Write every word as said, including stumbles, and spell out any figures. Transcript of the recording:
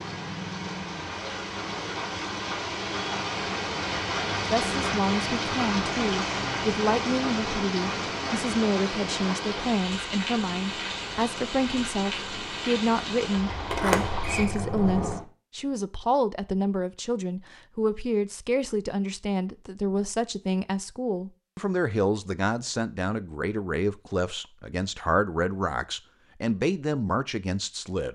Just as long as we can, too. With lightning rapidity, Missus Meredith had changed their plans, in her mind. As for Frank himself, he had not written her since his illness. She was appalled at the number of children who appeared scarcely to understand that there was such a thing as school. From their hills the gods sent down a great array of cliffs against hard red rocks, and bade them march against Slid.